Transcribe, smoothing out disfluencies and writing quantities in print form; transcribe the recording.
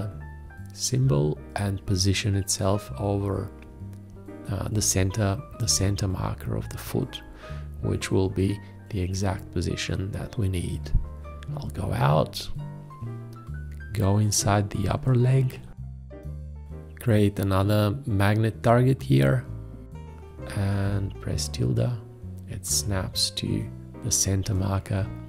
symbol and position itself over the center marker of the foot, which will be the exact position that we need. I'll go out, go inside the upper leg, create another magnet target here, and press tilde. It snaps to the center marker